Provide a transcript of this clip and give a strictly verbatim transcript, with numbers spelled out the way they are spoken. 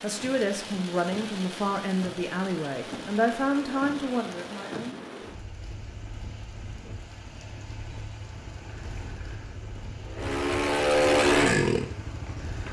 A stewardess came running from the far end of the alleyway, and I found time to wonder at my own...